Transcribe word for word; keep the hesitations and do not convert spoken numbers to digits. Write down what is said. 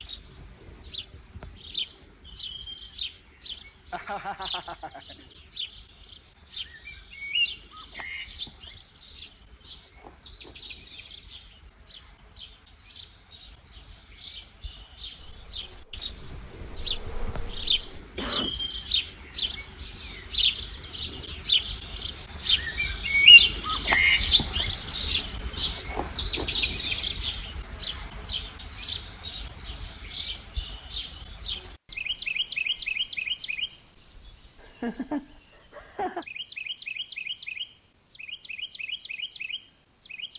(no speech)